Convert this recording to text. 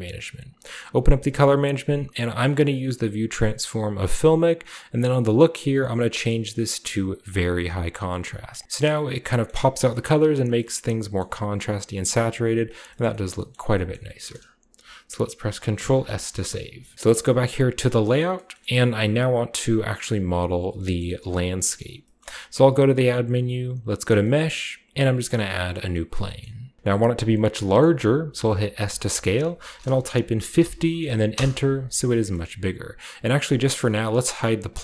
management. Open up the color management, and I'm going to use the view transform of Filmic, and then on the look here, I'm going to change this to very high contrast. So now it kind of pops out the colors and makes things more contrasty and saturated, and that does look quite a bit nicer. So let's press Ctrl S to save. So let's go back here to the layout, and I now want to actually model the landscape. So I'll go to the add menu, let's go to mesh, and I'm just going to add a new plane. Now I want it to be much larger, so I'll hit S to scale, and I'll type in 50 and then enter, so it is much bigger. And actually just for now, let's hide the